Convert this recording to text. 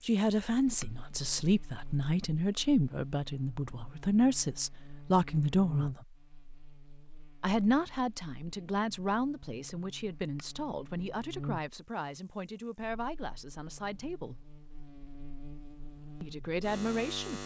She had a fancy not to sleep that night in her chamber, but in the boudoir with her nurses, locking the door on them. I had not had time to glance round the place in which he had been installed when he uttered a cry of surprise and pointed to a pair of eyeglasses on a side table. He had great admiration